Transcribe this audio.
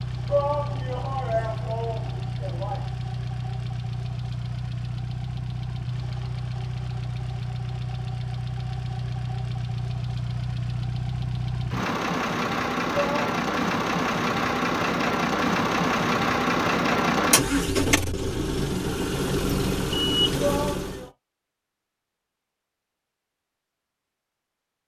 From your heart out, all in life.